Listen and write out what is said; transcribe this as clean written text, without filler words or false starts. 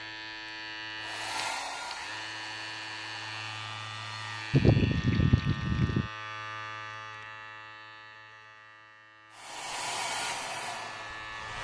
(no speech)